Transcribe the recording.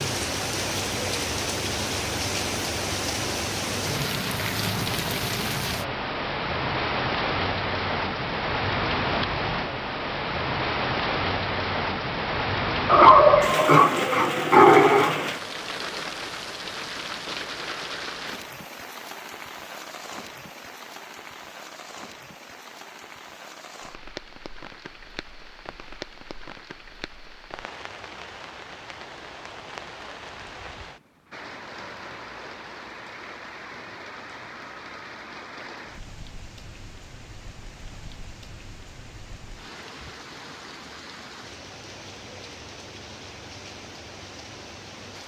(no speech)